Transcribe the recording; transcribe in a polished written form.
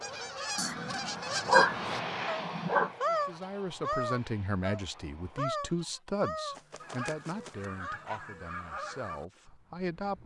Desirous of presenting Her Majesty with these 2 studs, and that not daring to offer them myself, I adopt